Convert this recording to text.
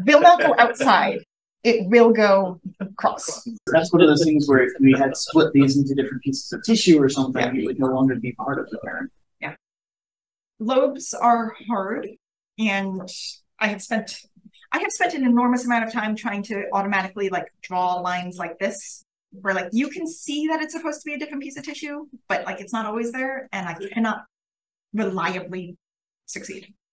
will not go outside. It will go across. That's one of those things where if we had split these into different pieces of tissue or something, it would no longer be part of the parent. Yeah. Lobes are hard, and I have spent an enormous amount of time trying to automatically like draw lines like this, where like you can see that it's supposed to be a different piece of tissue, but like it's not always there, and I cannot reliably succeed.